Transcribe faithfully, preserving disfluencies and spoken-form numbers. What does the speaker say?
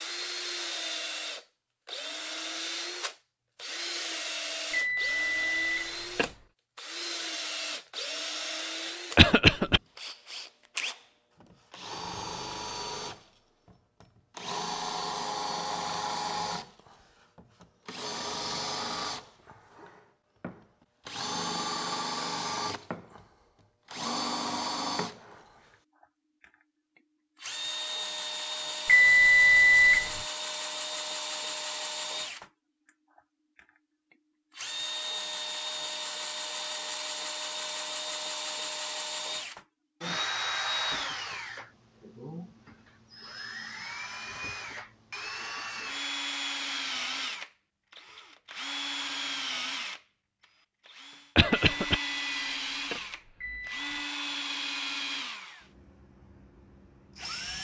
(no speech)